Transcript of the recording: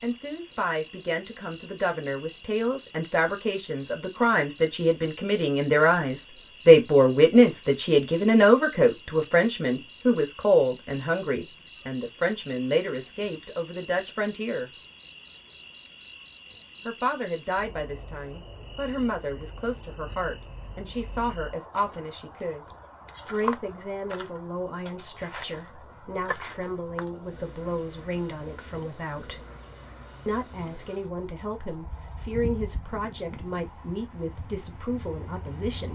And soon spies began to come to the governor with tales and fabrications of the crimes that she had been committing in their eyes. They bore witness that she had given an overcoat to a Frenchman who was cold and hungry, and the Frenchman later escaped over the Dutch frontier. Her father had died by this time, but her mother was close to her heart, and she saw her as often as she could. Rafe examined the low iron structure, now trembling with the blows rained on it from without. Not ask anyone to help him, fearing his project might meet with disapproval and opposition.